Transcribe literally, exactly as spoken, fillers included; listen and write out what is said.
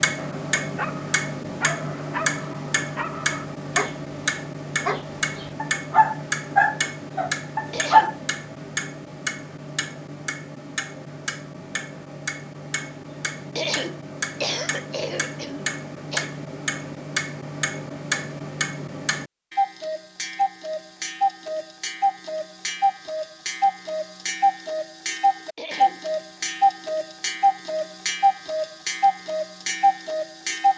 (no speech)